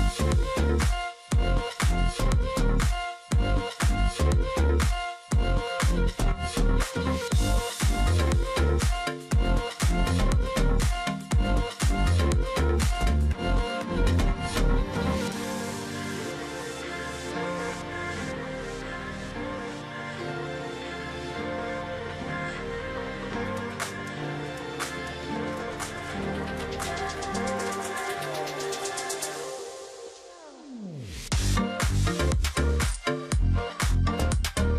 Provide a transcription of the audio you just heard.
(no speech)